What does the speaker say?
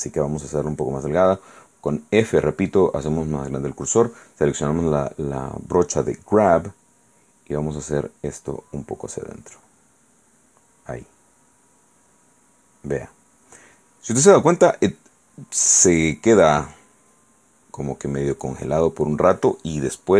Así que vamos a hacerla un poco más delgada. Con F, repito, hacemos más grande el cursor. Seleccionamos la brocha de Grab. Y vamos a hacer esto un poco hacia adentro. Ahí. Vea. Si usted se da cuenta, se queda como que medio congelado por un rato. Y después